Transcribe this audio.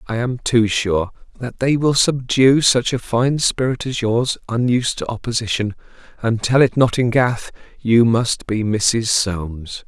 I am too sure that they will subdue such a fine spirit as yours, unused to opposition, and tell it not in Gath, you must be Mrs. Solmes.